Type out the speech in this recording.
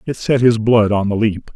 It set his blood on the leap.